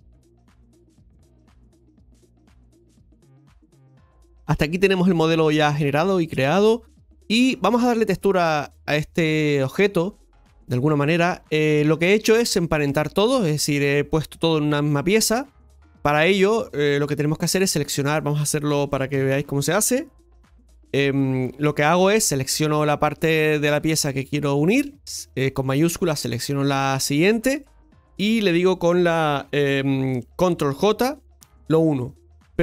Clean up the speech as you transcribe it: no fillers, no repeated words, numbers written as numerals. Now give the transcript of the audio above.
Hasta aquí tenemos el modelo ya generado y creado. Y vamos a darle textura a este objeto. De alguna manera, lo que he hecho es emparentar todo. Es decir, he puesto todo en una misma pieza. Para ello, lo que tenemos que hacer es seleccionar. Vamos a hacerlo para que veáis cómo se hace. Lo que hago es selecciono la parte de la pieza que quiero unir. Con mayúsculas selecciono la siguiente. Y le digo con la Control J, lo uno.